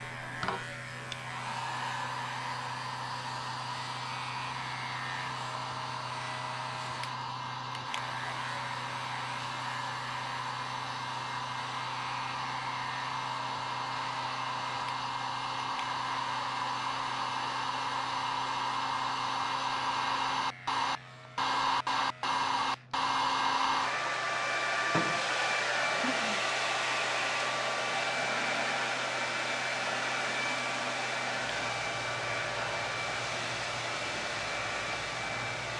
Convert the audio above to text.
(no speech)